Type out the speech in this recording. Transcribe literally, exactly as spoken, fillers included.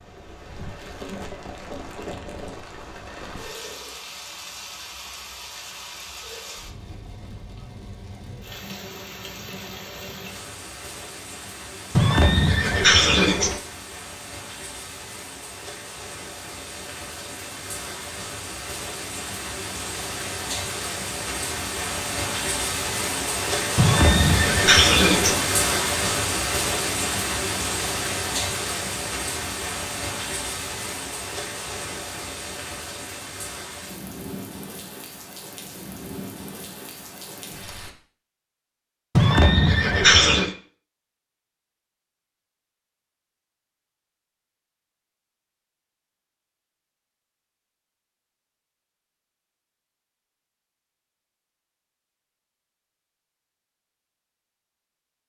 (no speech)